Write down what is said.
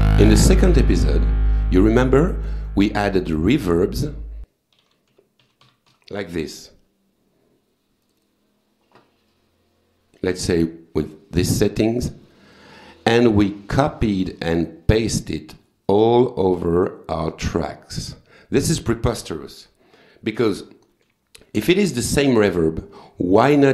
In the second episode, you remember we added reverbs like this. Let's say with these settings, and we copied and pasted all over our tracks. This is preposterous, because if it is the same reverb, why not